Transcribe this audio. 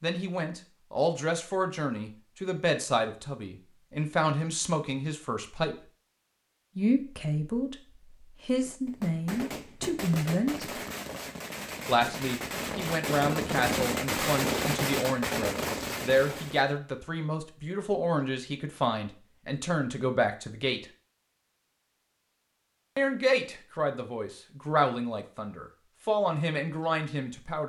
Then he went, all dressed for a journey, to the bedside of Tubby, and found him smoking his first pipe. "You cabled his name to England?" Lastly, he went round the castle and plunged into the orange grove. There he gathered the 3 most beautiful oranges he could find, and turned to go back to the gate. "Iron gate!" cried the voice, growling like thunder. "Fall on him and grind him to powder."